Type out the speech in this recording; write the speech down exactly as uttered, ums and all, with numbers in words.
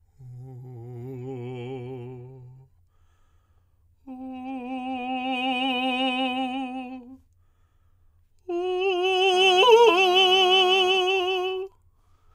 (no speech)